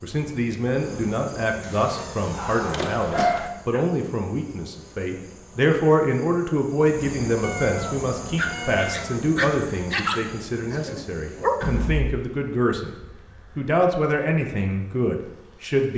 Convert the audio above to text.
For since these men do not act thus from hardened malice, but only from weakness of faith, therefore, in order to avoid giving them offense, we must keep fasts and do other things which they consider necessary. And think of the good Gerson, who doubts whether anything good should